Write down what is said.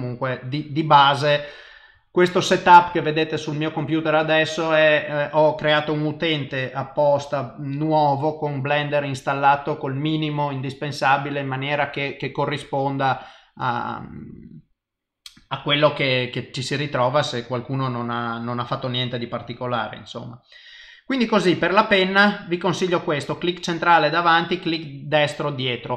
comunque di base. Questo setup che vedete sul mio computer adesso è ho creato un utente apposta nuovo con Blender installato col minimo indispensabile in maniera che corrisponda a quello che ci si ritrova se qualcuno non ha fatto niente di particolare, insomma. Quindi così per la penna vi consiglio questo: clic centrale davanti, clic destro dietro.